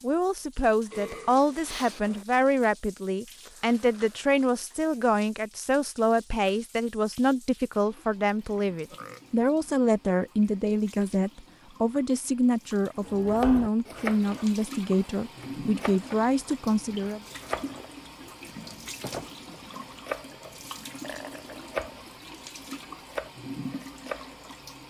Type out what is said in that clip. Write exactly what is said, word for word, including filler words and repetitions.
We will suppose that all this happened very rapidly and that the train was still going at so slow a pace that it was not difficult for them to leave it. There was a letter in the Daily Gazette over the signature of a well-known criminal investigator, which gave rise to considerable...